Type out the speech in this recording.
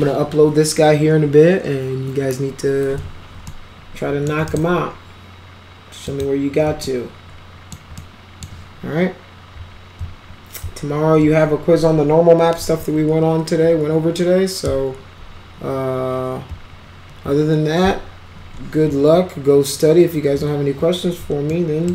I'm going to upload this guy here in a bit, and you guys need to try to knock him out. Show me where you got to. Alright. Tomorrow you have a quiz on the normal map stuff that we went over today. So, other than that, good luck. Go study. If you guys don't have any questions for me, then